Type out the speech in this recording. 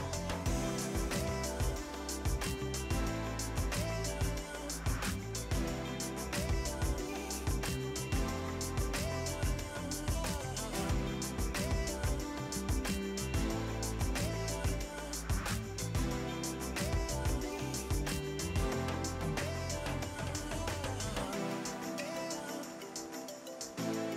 (no speech)